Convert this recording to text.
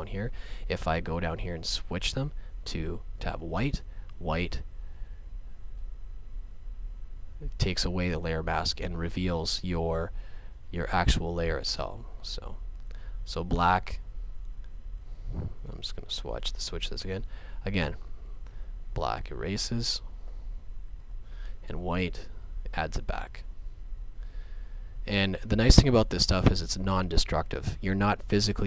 here. If I go down here and switch them to tab white, white takes away the layer mask and reveals your actual layer itself. So black, I'm just going to switch this again. Black erases, and white adds it back. And the nice thing about this stuff is it's non-destructive. You're not physically